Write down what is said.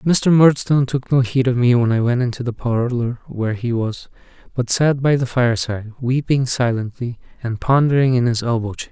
Mr. Murdstone took no heed of me when I went into the parlor where he was, but sat by the fireside, weeping silently and pondering in his elbow chair.